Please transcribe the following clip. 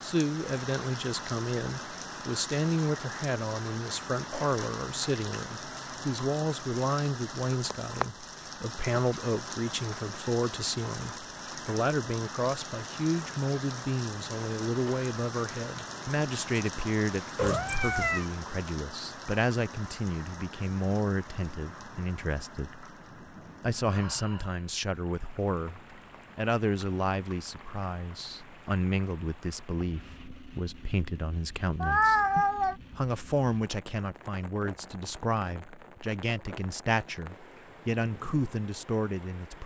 Sue, evidently just come in, was standing with her hat on in this front parlor or sitting room, whose walls were lined with wainscoting of paneled oak reaching from floor to ceiling, the latter being crossed by huge molded beams only a little way above her head. The magistrate appeared at first perfectly incredulous, but as I continued he became more attentive and interested. I saw him sometimes shudder with horror, at others a lively surprise, unmingled with disbelief, was painted on his countenance. Hung a form which I cannot find words to describe, gigantic in stature, yet uncouth and distorted in its